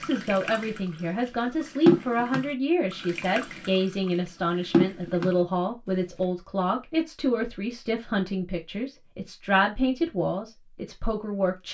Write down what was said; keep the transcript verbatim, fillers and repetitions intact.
as though everything here has gone to sleep for a hundred years," she said, gazing in astonishment at the little hall, with its old clock, its two or three stiff hunting pictures, its drab painted walls, its poker work